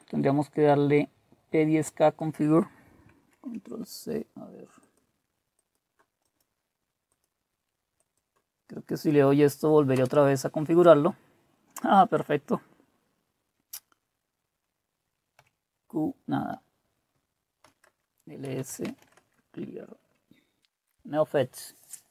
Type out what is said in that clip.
tendríamos que darle P10K configure, control C, a ver. Creo que si le doy esto volvería otra vez a configurarlo. Ah, perfecto. Q, nada. ls, clear. NeoFetch.